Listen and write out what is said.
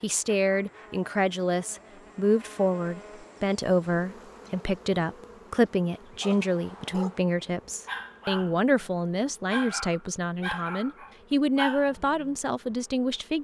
He stared, incredulous, moved forward, bent over, and picked it up, clipping it gingerly between fingertips. Being wonderful in this, Lanyard's type was not uncommon. He would never have thought himself a distinguished figure.